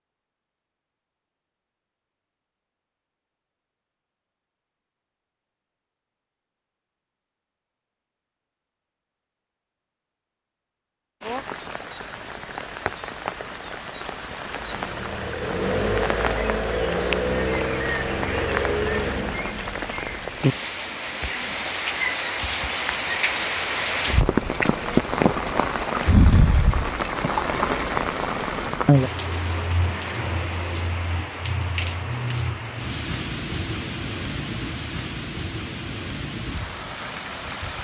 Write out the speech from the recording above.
(no speech)